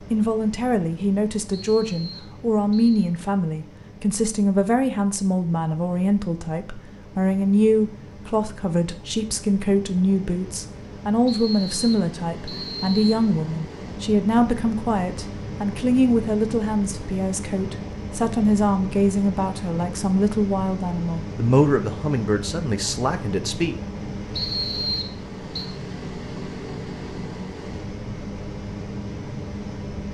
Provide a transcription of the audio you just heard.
Involuntarily he noticed a Georgian or Armenian family, consisting of a very handsome old man of Oriental type, wearing a new, cloth-covered sheepskin coat and new boots, an old woman of similar type, and a young woman. She had now become quiet, and clinging with her little hands to Pierre's coat, sat on his arm gazing about her like some little wild animal. The motor of the hummingbird suddenly slackened its speed.